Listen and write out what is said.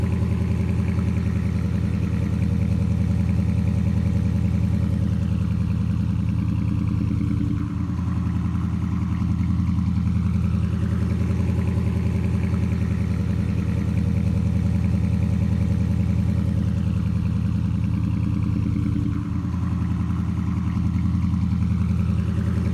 (no speech)